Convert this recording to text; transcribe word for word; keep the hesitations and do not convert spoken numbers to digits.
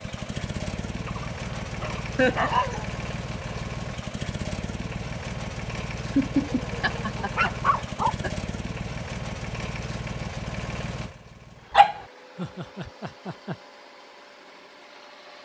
(no speech)